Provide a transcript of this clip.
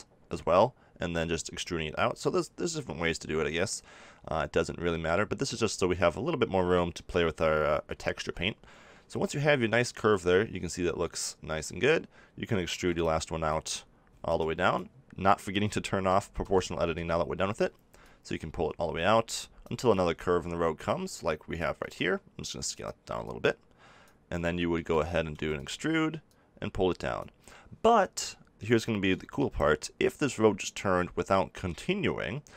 as well, and then just extruding it out. So there's different ways to do it, I guess. It doesn't really matter, but this is just so we have a little bit more room to play with our texture paint. So once you have your nice curve there, you can see that looks nice and good. You can extrude your last one out all the way down, not forgetting to turn off proportional editing now that we're done with it. So you can pull it all the way out until another curve in the road comes, like we have right here. I'm just going to scale it down a little bit. And then you would go ahead and do an extrude and pull it down. But here's going to be the cool part. If this road just turned without continuing,